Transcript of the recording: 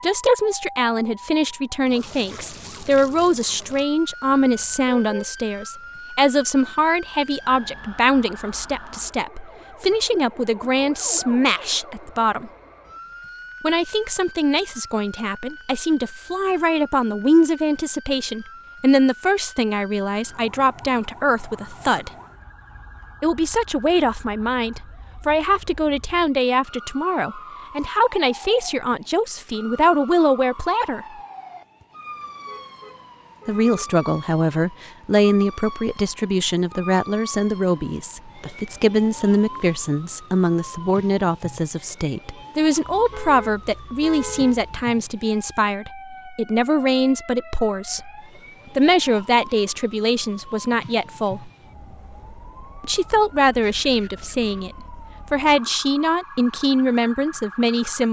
Just as Mr. Allen had finished returning thanks, there arose a strange, ominous sound on the stairs, as of some hard, heavy object bounding from step to step, finishing up with a grand smash at the bottom. When I think something nice is going to happen, I seem to fly right up on the wings of anticipation, and then the first thing I realize, I drop down to earth with a thud. It will be such a weight off my mind, for I have to go to town day after tomorrow, and how can I face your Aunt Josephine without a willow-ware platter? The real struggle, however, lay in the appropriate distribution of the Rattlers and the Robys, the Fitzgibbons and the McPhersons, among the subordinate offices of state. There is an old proverb that really seems at times to be inspired. It never rains, but it pours. The measure of that day's tribulations was not yet full. She felt rather ashamed of saying it, for had she not, in keen remembrance of many similar